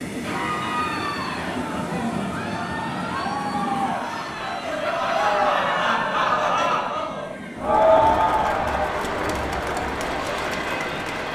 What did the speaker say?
(no speech)